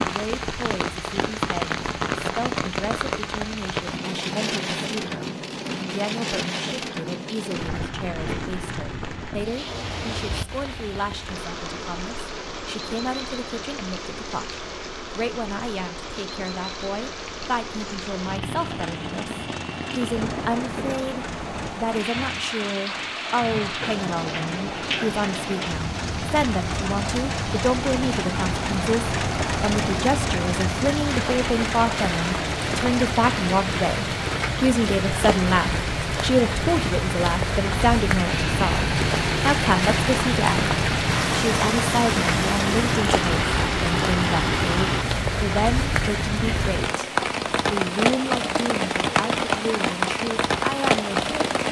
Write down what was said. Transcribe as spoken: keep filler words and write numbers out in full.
waved poised to Susan's head, spelt aggressive determination as she entered the studio. Daniel Burton shifted uneasily in his chair as he faced her. Later, when she had scornfully lashed herself into calmness, she came out into the kitchen and looked at the clock. Great one I am to take care of that boy, if I can control myself better than this. Susan, I'm afraid... That is, I'm not sure... Oh, hang it all then. He's on his feet now. Send them if you want to, but don't blame me for the consequences. And with a gesture as if flinging the whole thing far from him, turned his back and walked away. Susan gave a sudden laugh. She would have told you it was a laugh, but it sounded more like a sob. Now come, let's go see Dad. She was at his side now, and linked into his, then came back to me. For then, they can be great. We room like demons without the blue and the truth. I am no good.